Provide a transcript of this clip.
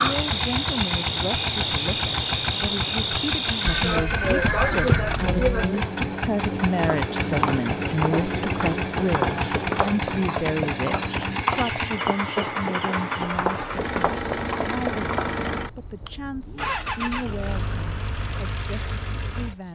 The old gentleman is rusty to look at, but is reputed to have the most beautiful aristocratic marriage settlements and aristocratic wills, and to be very rich. Such adventures modern but the chance of being aware of him has dexterously vanished.